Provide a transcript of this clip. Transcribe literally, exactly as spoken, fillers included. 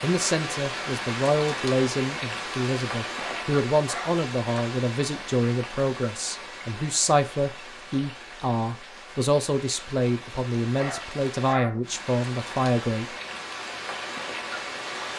In the centre was the royal blazon of Elizabeth, who had once honoured the hall with a visit during the progress, and whose cipher, E R, was also displayed upon the immense plate of iron which formed the fire grate.